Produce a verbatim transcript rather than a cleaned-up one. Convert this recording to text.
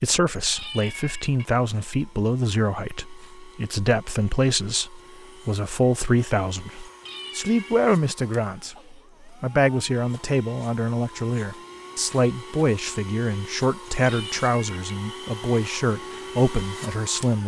Its surface lay fifteen thousand feet below the zero height. Its depth in places was a full three thousand. Sleep well, Mister Grant. My bag was here on the table under an electrolier. A slight boyish figure in short tattered trousers and a boy's shirt open at her slim